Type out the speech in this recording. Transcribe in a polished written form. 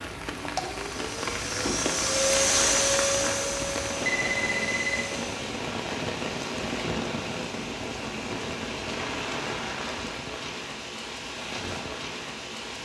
(no speech)